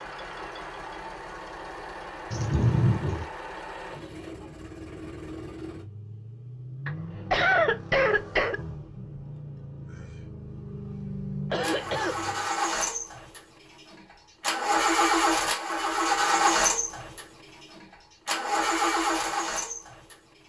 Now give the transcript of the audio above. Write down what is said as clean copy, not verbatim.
(no speech)